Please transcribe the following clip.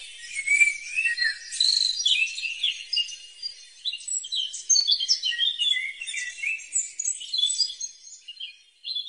(no speech)